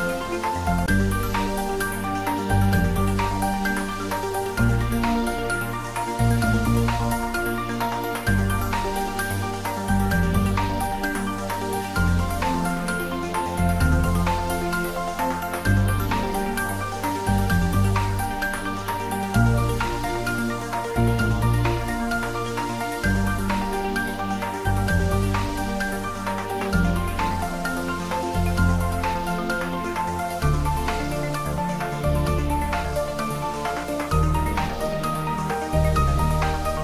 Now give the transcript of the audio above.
(no speech)